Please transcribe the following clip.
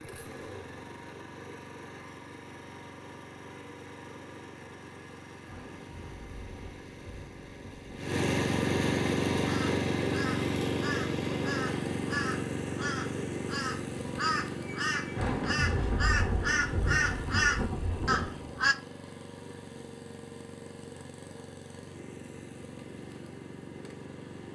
(no speech)